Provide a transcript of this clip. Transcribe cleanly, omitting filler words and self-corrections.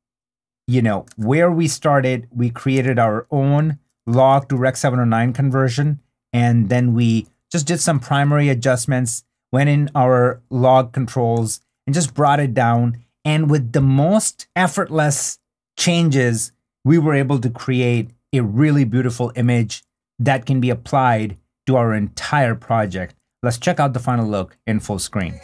you know, where we started, we created our own log to Rec 709 conversion, and then we just did some primary adjustments, went in our log controls and just brought it down. And with the most effortless changes, we were able to create a really beautiful image that can be applied to our entire project. Let's check out the final look in full screen.